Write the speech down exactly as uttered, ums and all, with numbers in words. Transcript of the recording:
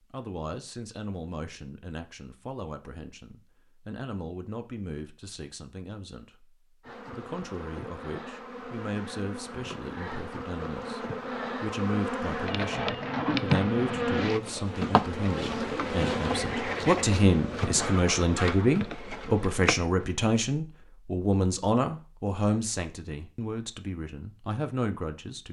Otherwise, since animal motion and action follow apprehension, an animal would not be moved to seek something absent, the contrary of which we may observe specially in perfect animals, which are moved by progression, for they are moved towards something apprehended and absent. What to him is commercial integrity, or professional reputation, or woman's honour, or home's sanctity? In words to be written, I have no grudges to